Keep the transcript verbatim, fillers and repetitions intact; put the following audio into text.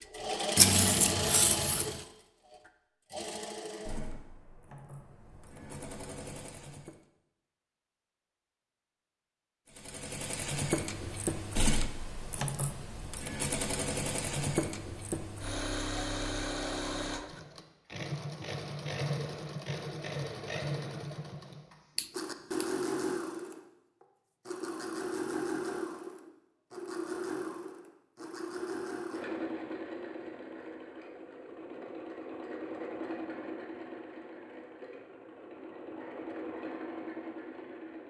(no speech)